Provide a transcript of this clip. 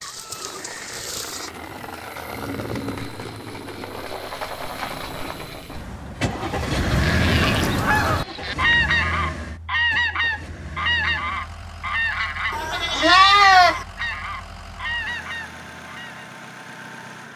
(no speech)